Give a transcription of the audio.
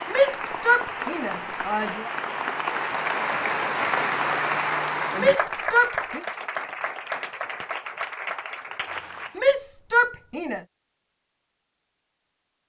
Mr. Penis. Mr. Penis.